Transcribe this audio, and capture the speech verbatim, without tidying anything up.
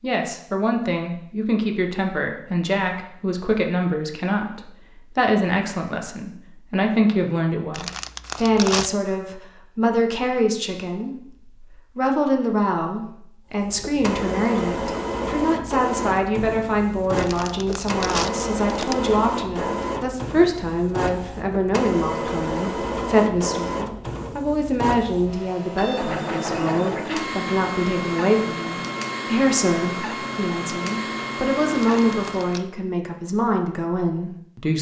Yes, for one thing, you can keep your temper, and Jack, who is quick at numbers, cannot. That is an excellent lesson, and I think you have learned it well. Fanny, a sort of Mother Carey's chicken, revelled in the row, and screamed for merriment. If you're not satisfied, you better find board and lodging somewhere else, as I've told you often enough. That's the first time I've ever known Montgomery, said Miss Stewart. I've always imagined he had the better part of this world that cannot be taken away from him. Here, sir, he answered, but it was a moment before he could make up his mind to go in.